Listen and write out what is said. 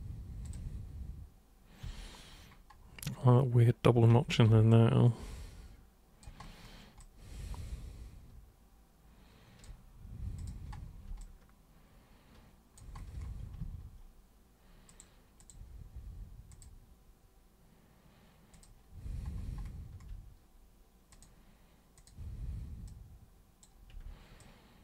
Oh, that weird double notch in there now.